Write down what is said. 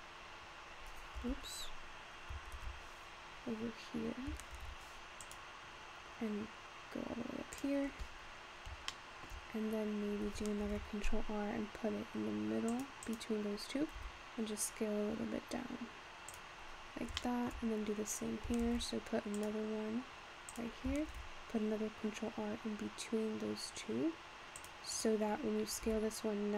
oops, over here, and go all the way up here, and then maybe do another Control R and put it in the middle between those two, and just scale a little bit down, like that, and then do the same here. So put another one right here, put another Control R in between those two, so that when you scale this one